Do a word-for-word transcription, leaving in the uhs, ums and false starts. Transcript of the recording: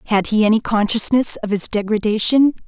Had he any consciousness of his degradation?